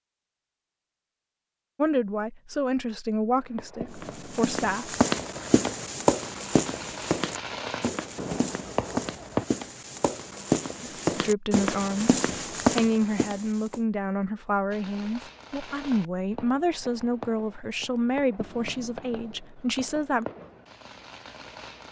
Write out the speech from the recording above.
Wondered why. So interesting, a walking stick. Or staff. Drooped in his arms, hanging her head and looking down on her flowery hands. Well, anyway, Mother says no girl of hers shall marry before she's of age, and she says that